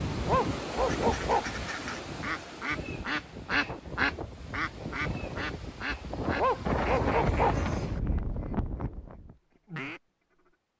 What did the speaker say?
(no speech)